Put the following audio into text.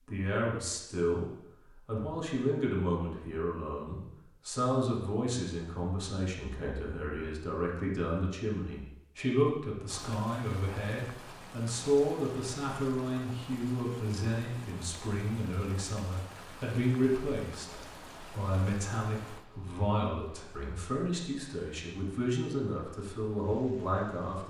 The air was still, and while she lingered a moment here alone, sounds of voices in conversation came to her ears directly down the chimney. She looked at the sky overhead and saw that the saccharine hue of the zenith in spring and early summer had been replaced by a metallic violet. Furnished Eustacia with visions enough to fill the whole blank afternoon.